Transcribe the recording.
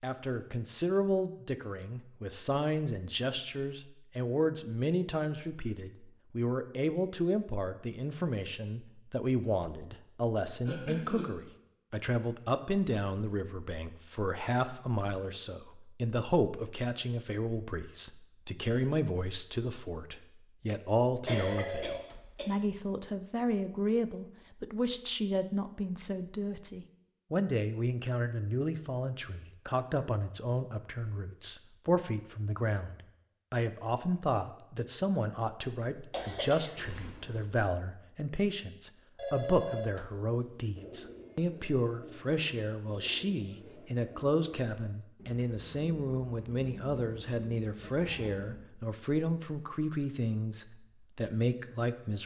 After considerable dickering with signs and gestures and words many times repeated, we were able to impart the information that we wanted, a lesson in cookery. I traveled up and down the riverbank for half a mile or so, in the hope of catching a favorable breeze, to carry my voice to the fort, yet all to no avail. Maggie thought her very agreeable, but wished she had not been so dirty. One day we encountered a newly fallen tree, cocked up on its own upturned roots, 4 feet from the ground. I have often thought that someone ought to write a just tribute to their valor and patience, a book of their heroic deeds. Of pure, fresh air, while she, in a closed cabin and in the same room with many others, had neither fresh air nor freedom from creepy things that make life miserable.